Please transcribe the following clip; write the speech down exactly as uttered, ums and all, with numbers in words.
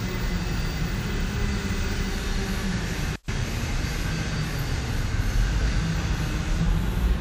(no speech)